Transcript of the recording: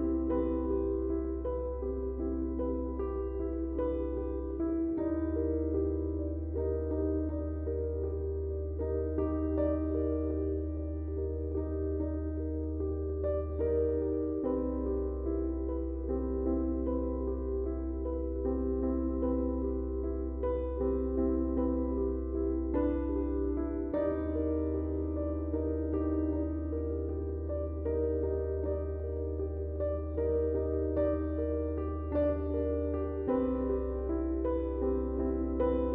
(no speech)